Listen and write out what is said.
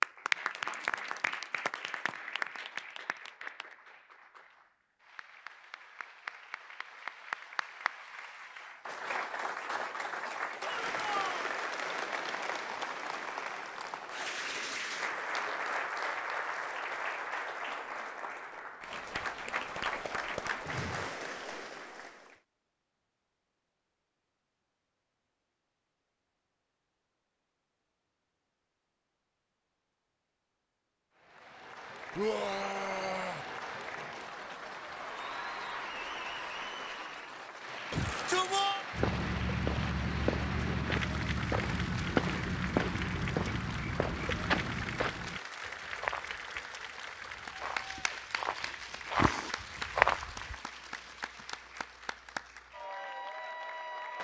(no speech)